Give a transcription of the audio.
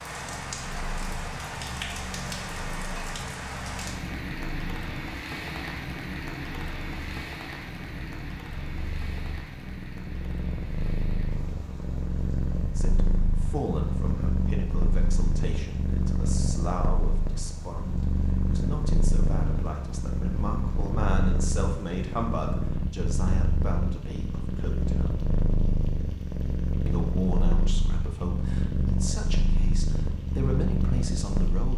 Fallen from her pinnacle of exaltation into the slough of despond, was not in so bad a plight as that remarkable man and self-made humbug, Josiah Bounderby of Coketown. In a worn-out scrap of hope, in such a case, there were many places on the road